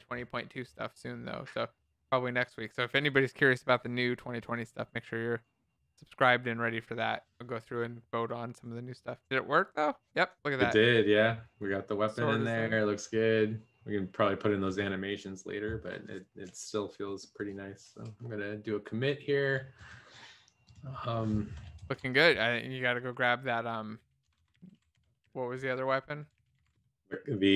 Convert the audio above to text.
20.2 stuff soon, though. So probably next week. So if anybody's curious about the new 2020 stuff, make sure you're subscribed and ready for that. I'll go through and vote on some of the new stuff. Did it work, though? Yep, look at that. It did, yeah. We got the weapon in there. It looks good. We can probably put in those animations later, but it still feels pretty nice. So I'm going to do a commit here. Looking good. You got to go grab that. What was the other weapon? The